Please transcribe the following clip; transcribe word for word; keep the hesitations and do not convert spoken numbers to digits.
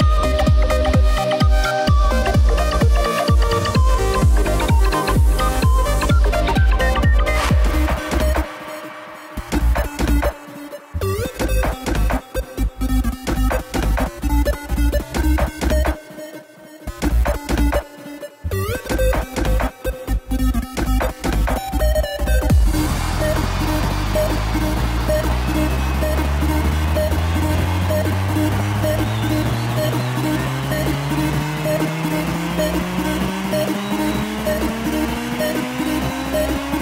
(no speech)